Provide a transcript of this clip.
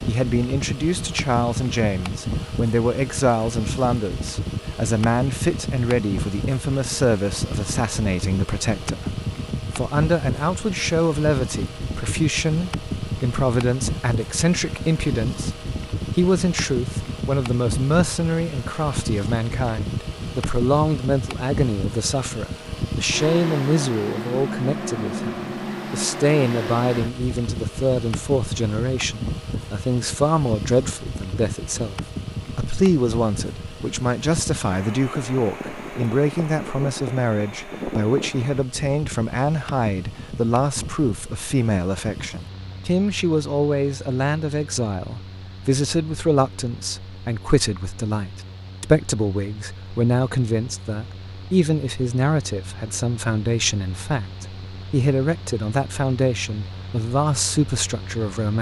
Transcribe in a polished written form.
He had been introduced to Charles and James when they were exiles in Flanders, as a man fit and ready for the infamous service of assassinating the Protector. For under an outward show of levity, profusion, improvidence, and eccentric impudence, he was in truth one of the most mercenary and crafty of mankind. The prolonged mental agony of the sufferer, the shame and misery of all connected with him, the stain abiding even to the 3rd and 4th generation, are things far more dreadful than death itself. A plea was wanted which might justify the Duke of York in breaking that promise of marriage by which he had obtained from Anne Hyde the last proof of female affection. Him she was always a land of exile, visited with reluctance and quitted with delight. Respectable Whigs were now convinced that, even if his narrative had some foundation in fact, he had erected on that foundation a vast superstructure of romance.